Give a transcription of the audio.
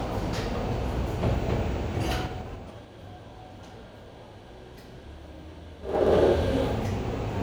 (no speech)